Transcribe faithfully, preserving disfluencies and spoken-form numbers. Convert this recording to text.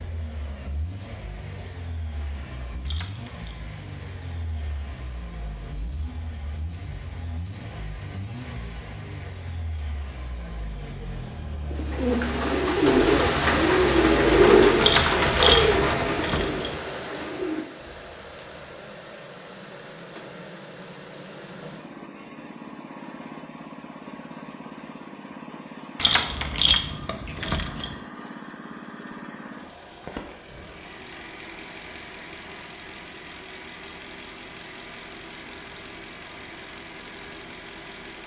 (no speech)